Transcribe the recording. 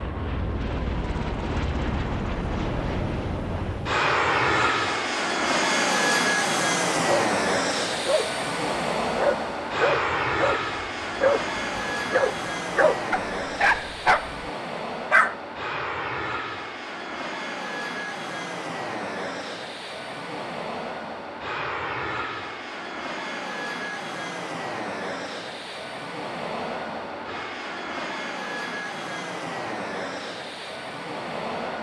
(no speech)